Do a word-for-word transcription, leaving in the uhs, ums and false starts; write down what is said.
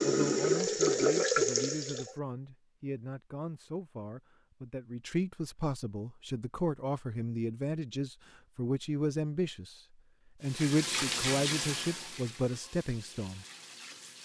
Although almost engaged with the leaders of the Fronde, he had not gone so far but that retreat was possible should the court offer him the advantages for which he was ambitious, and to which the coadjutorship was but a stepping stone.